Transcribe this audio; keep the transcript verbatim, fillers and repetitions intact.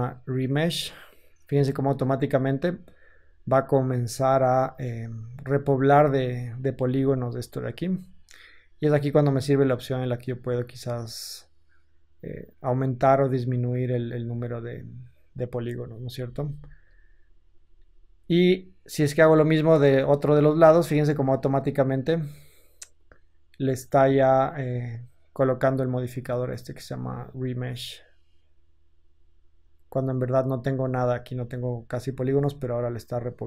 remesh, fíjense cómo automáticamente va a comenzar a eh, repoblar de, de polígonos de esto de aquí. Y es aquí cuando me sirve la opción en la que yo puedo quizás eh, aumentar o disminuir el, el número de, de polígonos, ¿no es cierto? Y si es que hago lo mismo de otro de los lados, fíjense cómo automáticamente le está ya eh, colocando el modificador este que se llama remesh. Cuando en verdad no tengo nada, aquí no tengo casi polígonos, pero ahora le está repoblando.